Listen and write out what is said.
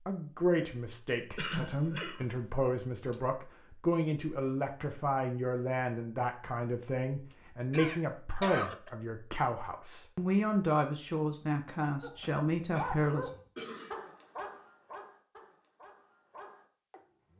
"A great mistake, Chatham," interposed Mr. Brooke, "going into electrifying your land and that kind of thing, and making a pearl of your cow-house." "We on divers shores now cast shall meet our perilous